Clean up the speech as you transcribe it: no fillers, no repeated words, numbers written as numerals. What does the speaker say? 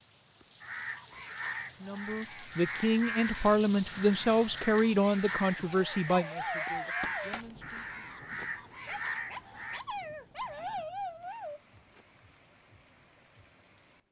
The king and parliament themselves carried on the controversy by messages, demonstrations.